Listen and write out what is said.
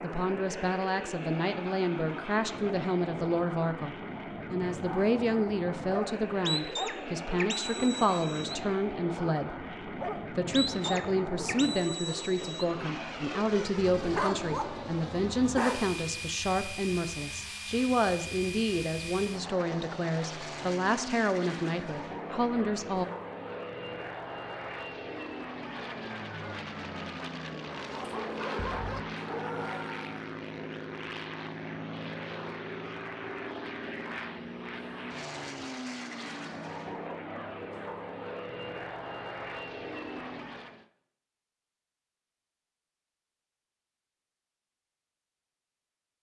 The ponderous battle-axe of the Knight of Leonberg crashed through the helmet of the Lord of Arkell, and as the brave young leader fell to the ground, his panic-stricken followers turned and fled. The troops of Jacqueline pursued them through the streets of Gorkum and out into the open country, and the vengeance of the Countess was sharp and merciless. She was, indeed, as one historian declares, the last heroine of knighthood, Hollanders all.